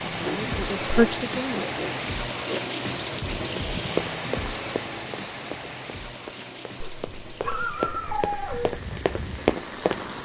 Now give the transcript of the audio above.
Just perched again.